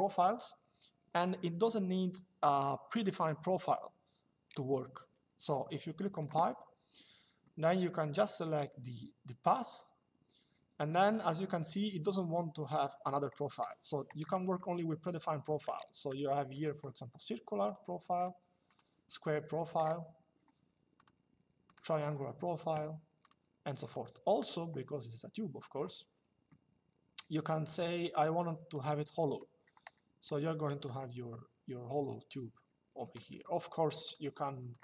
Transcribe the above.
profiles, and it doesn't need a predefined profile to work. So if you click on pipe, then you can just select the path, and then as you can see, it doesn't want to have another profile. So you can work only with predefined profiles. So you have here, for example, circular profile, square profile, triangular profile, and so forth. Also, because it's a tube, of course, you can say, I want to have it hollow. So you're going to have your hollow tube over here. Of course, you can